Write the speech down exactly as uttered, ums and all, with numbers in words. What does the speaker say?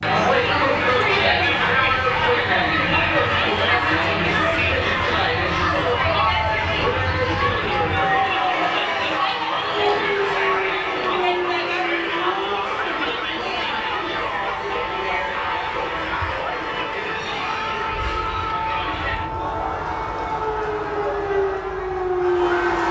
(no speech)